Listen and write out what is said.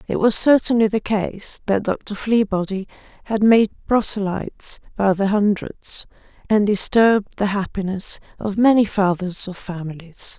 It was certainly the case that Dr. Fleabody had made proselytes by the hundreds and disturbed the happiness of many fathers of families.